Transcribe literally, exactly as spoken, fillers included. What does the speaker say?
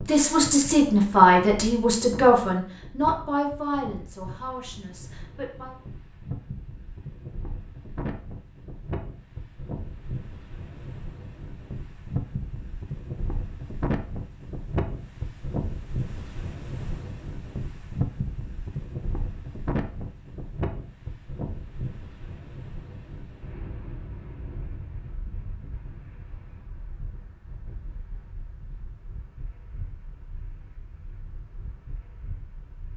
This was to signify that he was to govern not by violence or harshness, but by